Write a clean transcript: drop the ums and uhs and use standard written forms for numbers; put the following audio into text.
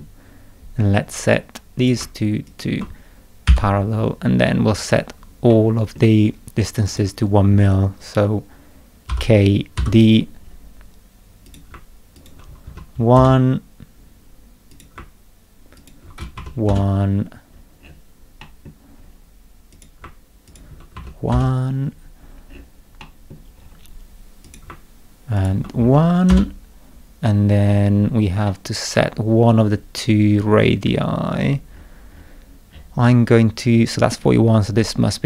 And let's set these two to parallel, and then we'll set all of the distances to 1 mil. So KD 1, 1, 1, and 1, and then we have to set one of the two radii. I'm going to, so that's 41, so this must be